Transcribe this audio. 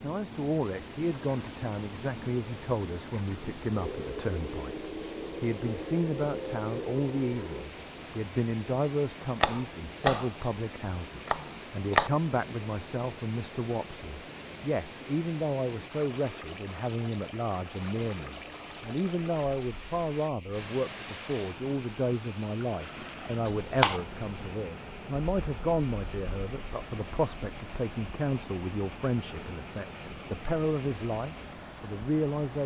Now, as to Aurek, he had gone to town exactly as he told us when we picked him up at the turnpike. He had been seen about town all the evening. He had been in diverse companies in several public houses, and he had come back with myself and Mr. Wopsle. Yes, even though I was so wretched in having him at large and near me, and even though I would far rather have worked at the forge all the days of my life than I would ever have come to this, I might have gone, my dear Herbert, but for the prospect of taking counsel with your friendship and affection, the peril of his life, for the realization